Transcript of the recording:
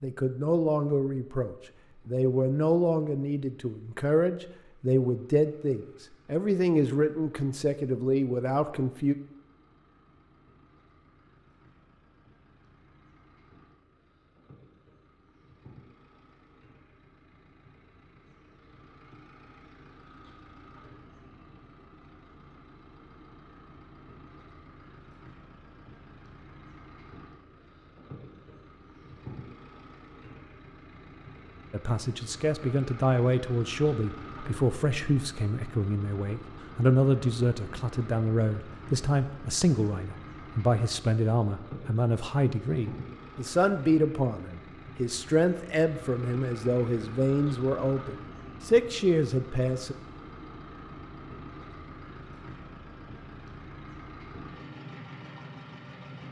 They could no longer reproach. They were no longer needed to encourage. They were dead things. Everything is written consecutively without confusion. The passage had scarce begun to die away towards Shoreby before fresh hoofs came echoing in their wake, and another deserter clattered down the road, this time a single rider, and by his splendid armour, a man of high degree. The sun beat upon him. His strength ebbed from him as though his veins were open. 6 years had passed.